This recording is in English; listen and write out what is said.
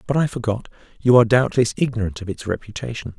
But I forgot, you are doubtless ignorant of its reputation.